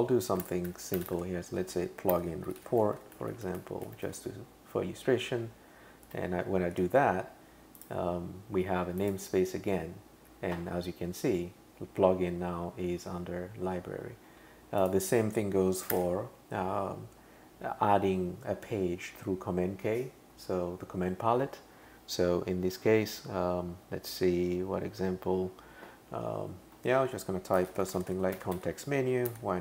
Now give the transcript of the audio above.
I'll do something simple here. So let's say plugin report, for example, just for illustration. And when I do that, we have a namespace again. And as you can see, the plugin now is under library. The same thing goes for adding a page through Command K, so the command palette. So in this case, let's see what example. Yeah, I was just going to type something like context menu. Why